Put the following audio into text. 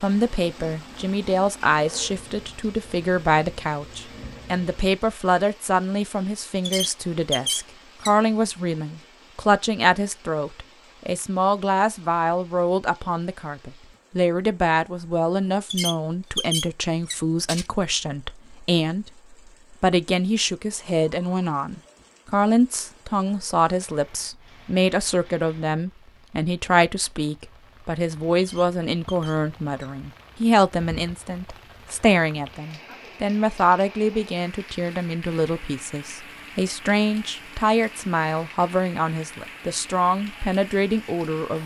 From the paper, Jimmie Dale's eyes shifted to the figure by the couch, and the paper fluttered suddenly from his fingers to the desk. Carling was reeling, clutching at his throat. A small glass vial rolled upon the carpet. Larry the Bat was well enough known to enter Chang Fu's unquestioned, but again he shook his head and went on. Carling's tongue sought his lips, made a circuit of them, and he tried to speak, but his voice was an incoherent muttering. He held them an instant, staring at them, then methodically began to tear them into little pieces, a strange, tired smile hovering on his lip. The strong, penetrating odor of